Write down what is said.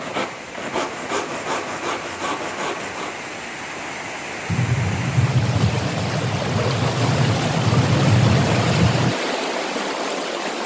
(no speech)